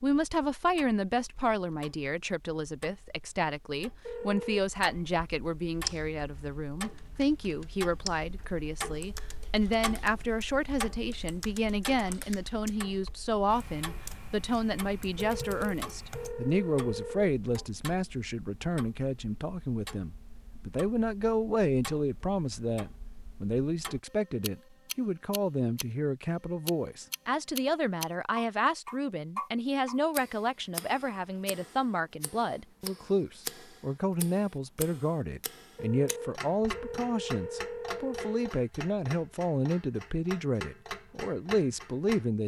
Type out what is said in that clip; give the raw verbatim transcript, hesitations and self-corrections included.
"We must have a fire in the best parlor, my dear," chirped Elizabeth ecstatically, when Theo's hat and jacket were being carried out of the room. "Thank you," he replied courteously, and then, after a short hesitation, began again in the tone he used so often, the tone that might be jest or earnest. The Negro was afraid lest his master should return and catch him talking with them, but they would not go away until he had promised that, when they least expected it, he would call them to hear a capital voice. "As to the other matter, I have asked Reuben, and he has no recollection of ever having made a thumb mark in blood." Recluse, or golden apples better guarded, and yet for all his precautions, poor Felipe could not help falling into the pit he dreaded, or at least believing that